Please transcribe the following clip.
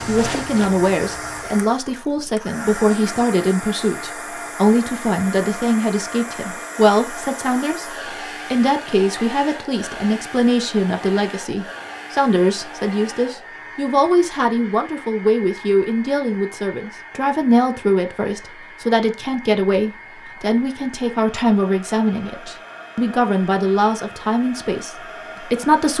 He was taken unawares and lost a full second before he started in pursuit, only to find that the thing had escaped him. "Well," said Saunders, "in that case we have at least an explanation of the legacy." "Saunders," said Eustace, "you've always had a wonderful way with you in dealing with servants. Drive a nail through it first, so that it can't get away. Then we can take our time over examining it. Be governed by the laws of time and space. It's not the